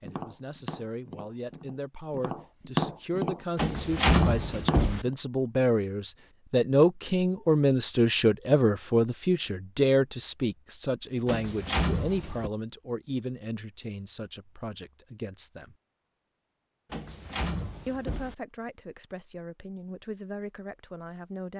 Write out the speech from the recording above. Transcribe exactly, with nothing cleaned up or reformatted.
and it was necessary, while yet in their power, to secure the constitution by such invincible barriers, that no king or minister should ever for the future dare to speak such a language to any parliament or even entertain such a project against them. You had a perfect right to express your opinion, which was a very correct one, I have no doubt.